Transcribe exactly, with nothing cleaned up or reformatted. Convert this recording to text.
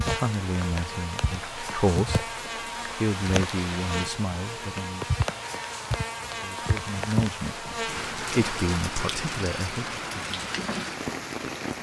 funnily enough, of course, killed Levi when he smiled, but then there was an acknowledgement. It being a particular effort.